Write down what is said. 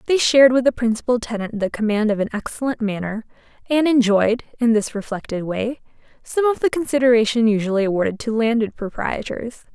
They shared with the principal tenant the command of an excellent manner, and enjoyed, in this reflected way, some of the consideration usually awarded to landed proprietors.